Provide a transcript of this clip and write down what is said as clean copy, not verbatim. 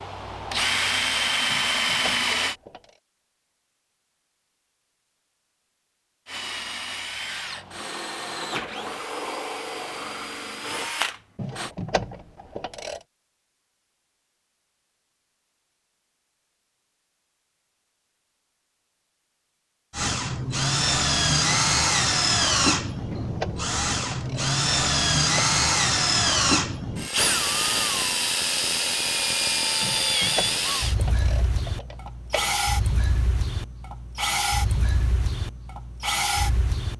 (no speech)